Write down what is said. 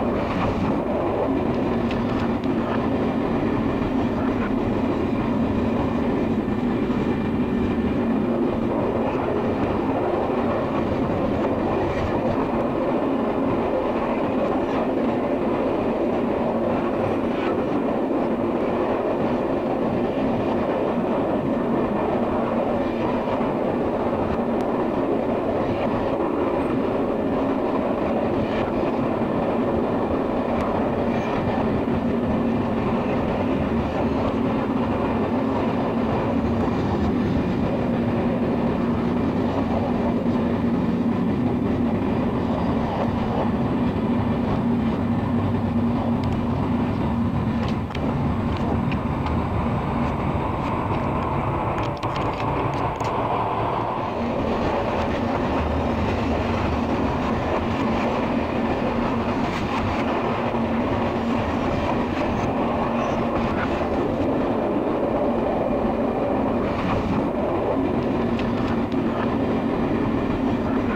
(no speech)